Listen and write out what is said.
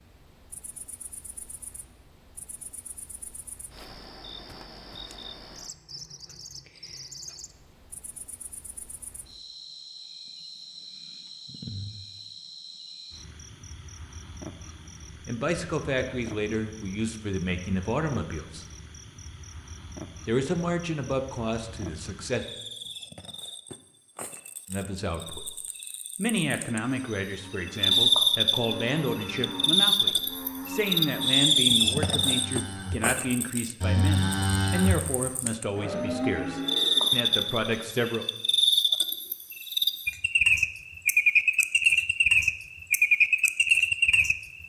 And bicycle factories later were used for the making of automobiles. There was a margin above cost to the success of its output. Many economic writers, for example, have called land ownership monopoly, saying that land being the work of nature cannot be increased by men, and therefore must always be scarce. That the product several